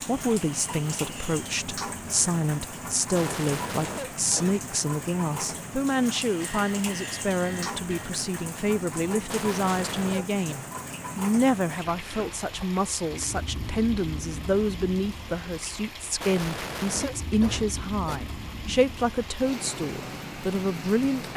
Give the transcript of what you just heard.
What were these things that approached, silent, stealthily, like snakes in the grass? Fu Manchu, finding his experiment to be proceeding favourably, lifted his eyes to me again. Never have I felt such muscles, such tendons as those beneath the hirsute skin, and 6 inches high, shaped like a toadstool, but of a brilliant